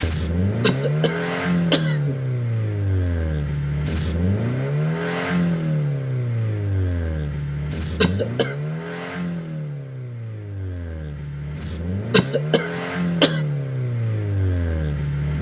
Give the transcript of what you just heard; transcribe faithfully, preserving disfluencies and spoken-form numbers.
(no speech)